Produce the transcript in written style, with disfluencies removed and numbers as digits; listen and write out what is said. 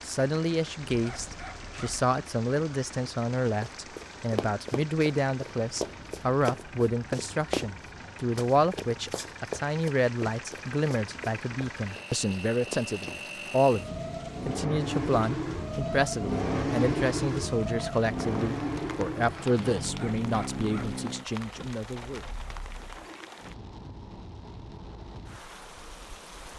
Suddenly, as she gazed, she saw at some little distance on her left, and about midway down the cliffs, a rough wooden construction, through the wall of which a tiny red light glimmered like a beacon. "Listen very attentively, all of you," continued Chauvelin impressively, and addressing the soldiers collectively, "for after this we may not be able to exchange another word."